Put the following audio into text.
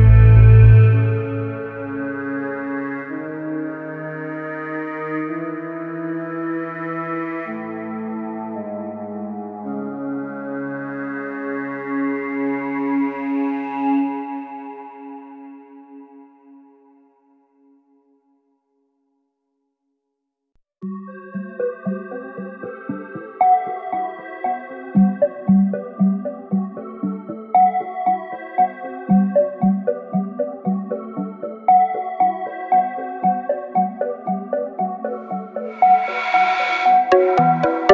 (no speech)